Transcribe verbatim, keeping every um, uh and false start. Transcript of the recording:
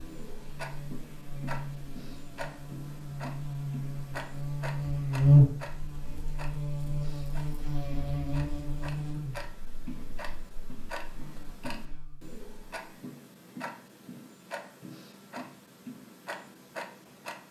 (no speech)